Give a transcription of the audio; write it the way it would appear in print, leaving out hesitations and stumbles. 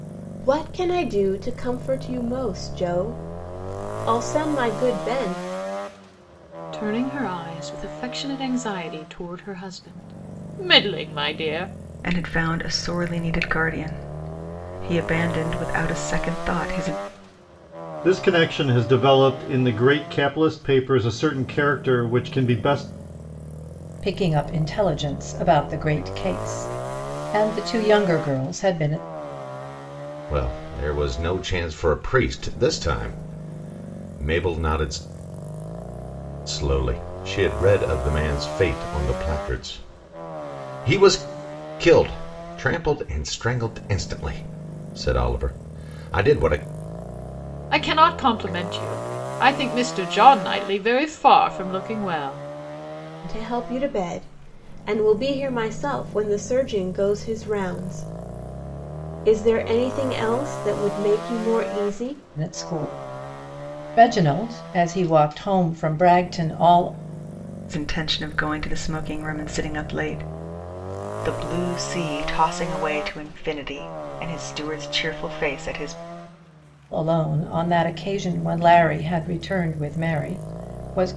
What can I do to comfort you most, Joe? I'll send my good Ben. Turning her eyes with affectionate anxiety toward her husband. Middling, my dear. And had found a sorely needed guardian. He abandoned without a second thought his... This connection has developed in the great capitalist papers a certain character which can be best... Picking up intelligence about the great case. And the two younger girls had been... Well, there was no chance for a priest this time. Mabel nodded slowly. She had read of the man's fate on the placards. He was killed, trampled and strangled instantly, said Oliver. I did what I cannot compliment you. I think Mr. John Knightley very far from looking well. To help you to bed, and will be here myself when the surgeon goes his rounds. Is there anything else that would make you more easy? At school. Reginald, as he walked home from Bragton, all his intention of going to the smoking room and sitting up late. The blue sea tossing away to infinity, and his steward's cheerful face at his... Alone on that occasion when Larry had returned with Mary, was